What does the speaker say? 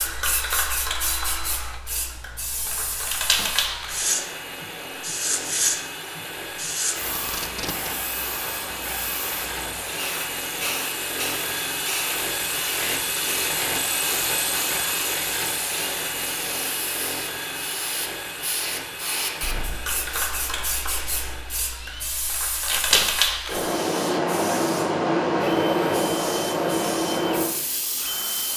(no speech)